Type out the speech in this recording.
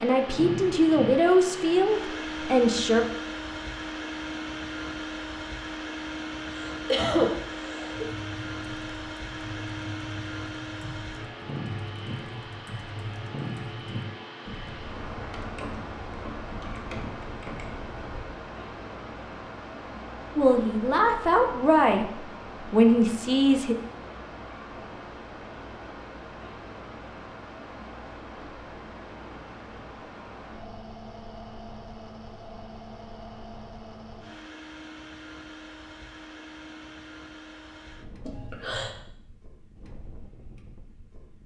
and I peeked into the widow's field, and sure will he laugh outright when he sees his